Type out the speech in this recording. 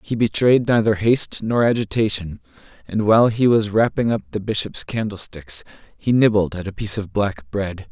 He betrayed neither haste nor agitation, and while he was wrapping up the bishop's candlesticks, he nibbled at a piece of black bread.